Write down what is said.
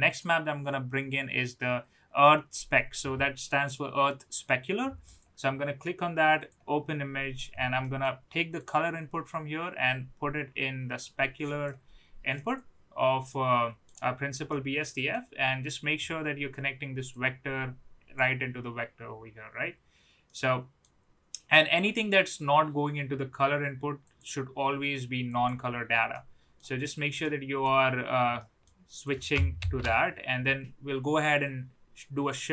Next map that I'm going to bring in is the Earth Spec. So that stands for Earth Specular. So I'm going to click on that, open image, and I'm going to take the color input from here and put it in the specular input of our principal BSDF, and just make sure that you're connecting this vector right into the vector over here, right? So, and anything that's not going into the color input should always be non-color data. So just make sure that you are switching to that, and then we'll go ahead and do a shift